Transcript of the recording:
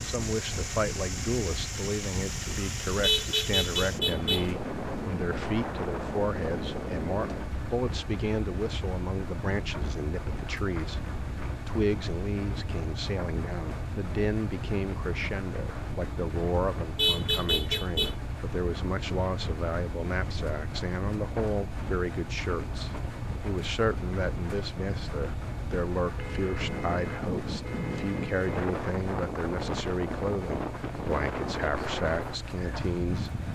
Some wish to fight like duelists, believing it to be correct to stand erect and be from their feet to their foreheads, and bullets began to whistle among the branches and nip at the trees. Twigs and leaves came sailing down. The din became crescendo, like the roar of an oncoming train. But there was much loss of valuable knapsacks, and on the whole, very good shirts. It was certain that in this vista there lurked fierce-eyed hosts. Few carried anything but their necessary clothing, blankets, haversacks, canteens,